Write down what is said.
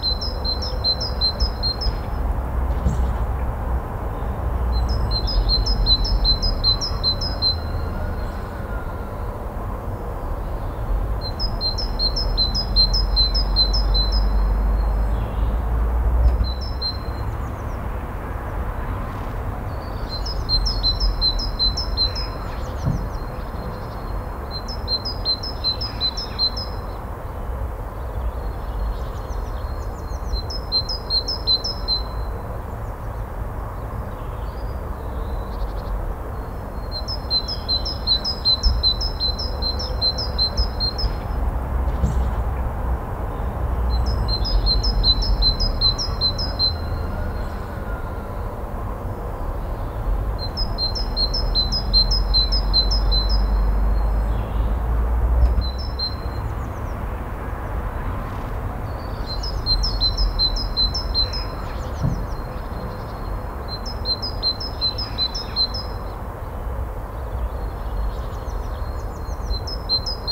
(no speech)